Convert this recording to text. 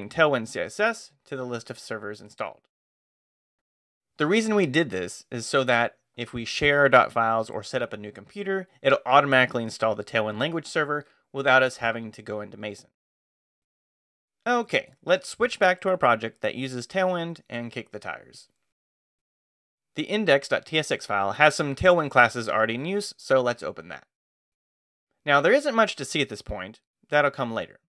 Tailwind CSS to the list of servers installed. The reason we did this is so that if we share our .files or set up a new computer, it'll automatically install the Tailwind language server without us having to go into Mason. Okay, let's switch back to our project that uses Tailwind and kick the tires. The index.tsx file has some Tailwind classes already in use, so let's open that. Now, there isn't much to see at this point. That'll come later.